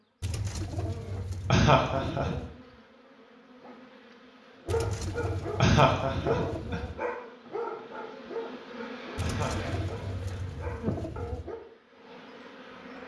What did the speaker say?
(no speech)